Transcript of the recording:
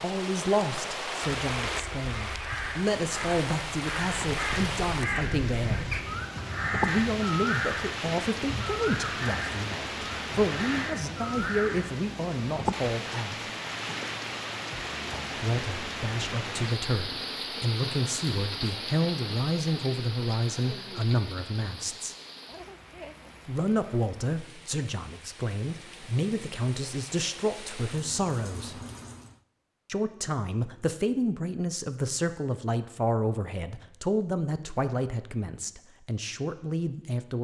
All is lost, Sir John exclaimed. Let us fall back to the castle and die fighting there. But we are no better off if they don't, Ralph remarked. For we must die here if we are not hauled out. Walter dashed up to the turret, and looking seaward beheld rising over the horizon a number of masts. Run up, Walter, Sir John exclaimed. Maybe the Countess is distraught with her sorrows. Short time, the fading brightness of the circle of light far overhead told them that twilight had commenced, and shortly afterward